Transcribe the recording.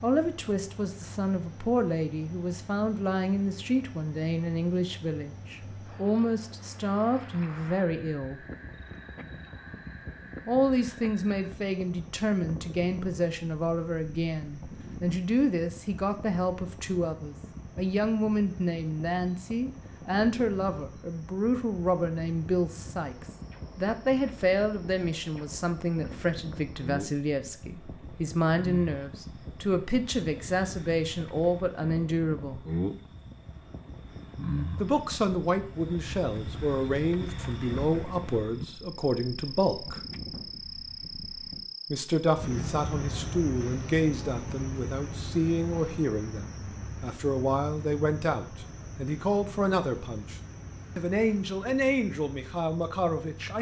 Oliver Twist was the son of a poor lady who was found lying in the street one day in an English village, almost starved and very ill. All these things made Fagin determined to gain possession of Oliver again, and to do this he got the help of two others, a young woman named Nancy and her lover, a brutal robber named Bill Sikes. That they had failed of their mission was something that fretted Viktor Vassilyevsky, his mind and nerves, to a pitch of exacerbation all but unendurable. The books on the white wooden shelves were arranged from below upwards according to bulk. Mr. Duffy sat on his stool and gazed at them without seeing or hearing them. After a while they went out, and he called for another punch. An angel, Mikhail Makarovich.